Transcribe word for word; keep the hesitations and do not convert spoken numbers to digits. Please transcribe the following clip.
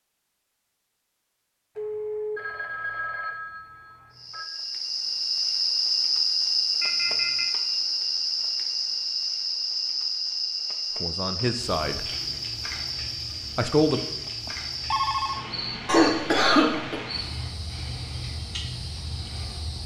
Was on his side. I stole the...